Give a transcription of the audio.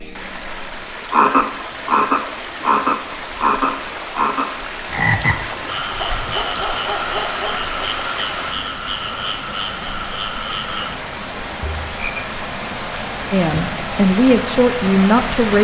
And we exhort you not to raise